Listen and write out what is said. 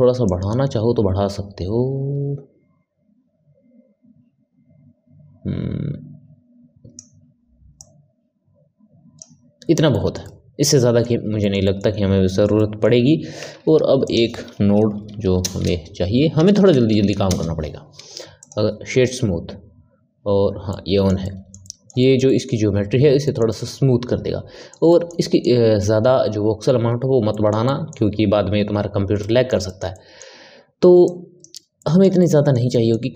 थोड़ा सा बढ़ाना चाहो तो बढ़ा सकते हो। इतना बहुत है, इससे ज़्यादा कि मुझे नहीं लगता कि हमें ज़रूरत पड़ेगी। और अब एक नोड जो हमें चाहिए, हमें थोड़ा जल्दी काम करना पड़ेगा। अगर शेड स्मूथ, और हाँ ये ऑन है, ये जो इसकी ज्योमेट्री है इसे थोड़ा सा स्मूथ कर देगा। और इसकी ज़्यादा जो वोक्सल अमाउंट है वो मत बढ़ाना, क्योंकि बाद में तुम्हारा कंप्यूटर लैग कर सकता है। तो हमें इतनी ज़्यादा नहीं चाहिए होगी